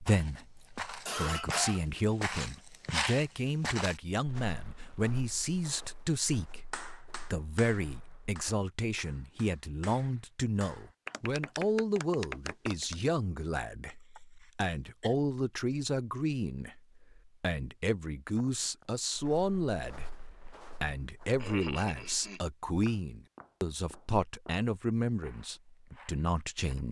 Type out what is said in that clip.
Then, for I could see and hear with him, there came to that young man, when he ceased to seek, the very exaltation he had longed to know. When all the world is young, lad, and all the trees are green, and every goose a swan, lad, and every lass a queen, of thought and of remembrance do not change.